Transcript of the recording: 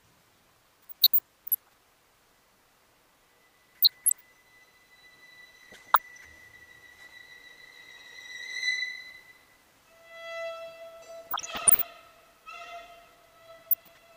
(no speech)